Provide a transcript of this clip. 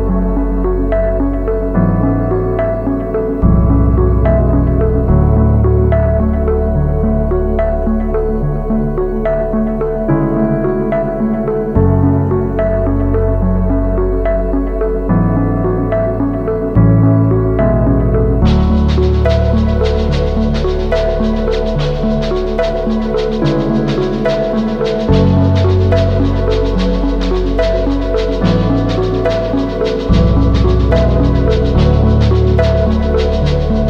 (no speech)